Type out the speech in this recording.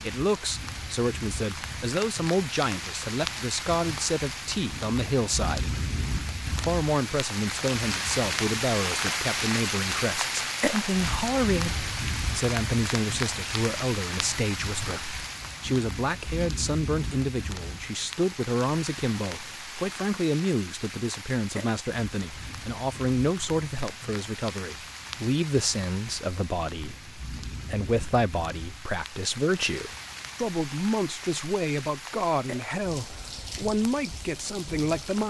"It looks," Sir Richmond said, "as though some old giantess had left a discarded set of teeth on the hillside." Far more impressive than Stonehenge itself were the barrows that capped the neighboring crests. "Something horrid," said Anthony's younger sister to her elder in a stage whisper. She was a black-haired, sunburnt individual, and she stood with her arms akimbo, quite frankly amused at the disappearance of Master Anthony, and offering no sort of help for his recovery. "Leave the sins of the body, and with thy body practice virtue." "Troubled monstrous way about God and hell. One might get something like the